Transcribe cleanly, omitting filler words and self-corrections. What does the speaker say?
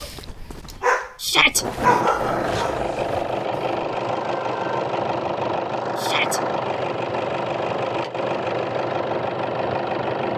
Shit! Shit!